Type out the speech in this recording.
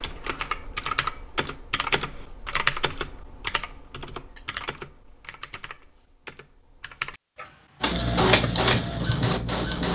(no speech)